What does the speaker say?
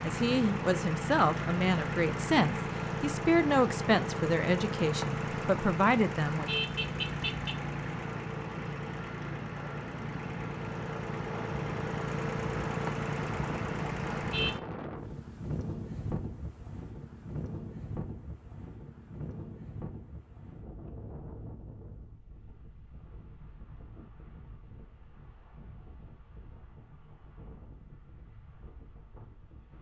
As he was himself a man of great sense, he spared no expense for their education, but provided them with